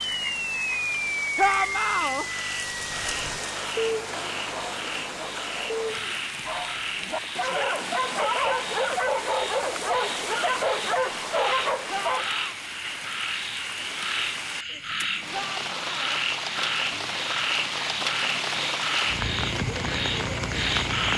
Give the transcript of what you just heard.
Come on!